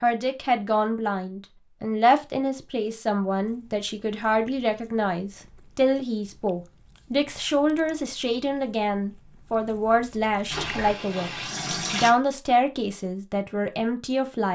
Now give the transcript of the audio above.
Her Dick had gone blind, and left in his place someone that she could hardly recognise till he spoke. Dick's shoulders straightened again, for the words lashed like a whip. Down the staircases that were empty of light